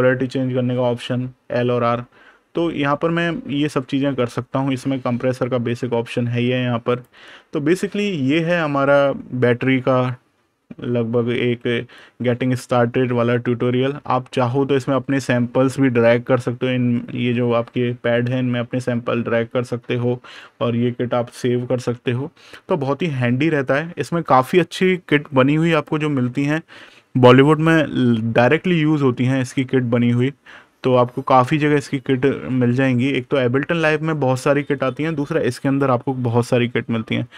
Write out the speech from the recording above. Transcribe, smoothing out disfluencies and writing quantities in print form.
Polarity change करने का option L और R। तो यहाँ पर मैं ये सब चीज़ें कर सकता हूँ। इसमें कंप्रेसर का बेसिक ऑप्शन है ये यहाँ पर। तो बेसिकली ये है हमारा बैटरी का लगभग एक गेटिंग स्टार्टेड वाला ट्यूटोरियल। आप चाहो तो इसमें अपने सैंपल्स भी ड्रैग कर सकते हो। इन ये जो आपके पैड हैं इनमें अपने सैंपल ड्रैग कर सकते हो और ये किट आप सेव कर सकते हो। तो बहुत ही हैंडी रहता है। इसमें काफ़ी अच्छी किट बनी हुई आपको जो मिलती हैं, बॉलीवुड में डायरेक्टली यूज़ होती हैं इसकी किट बनी हुई। तो आपको काफ़ी जगह इसकी किट मिल जाएंगी। एक तो एबल्टन लाइव में बहुत सारी किट आती हैं, दूसरा इसके अंदर आपको बहुत सारी किट मिलती हैं।